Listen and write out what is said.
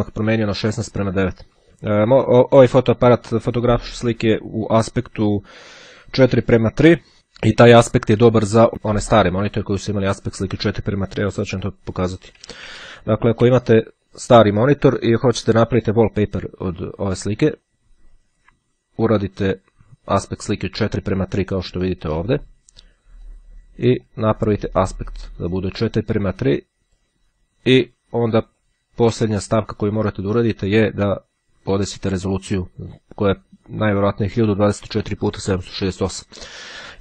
promenio na 16:9. Ovaj fotoaparat fotografiše slike u aspektu 4:3 i taj aspekt je dobar za one stare monitore koji su imali aspekt slike 4:3, evo sad ću vam to pokazati. Dakle, ako imate stari monitor i hoćete napraviti wallpaper od ove slike, uradite aspekt slike 4:3 kao što vidite ovdje i napravite aspekt da bude 4:3 i onda posljednja stavka koju morate da uradite je da podesite rezoluciju koja je najvjerojatnije 1024x768.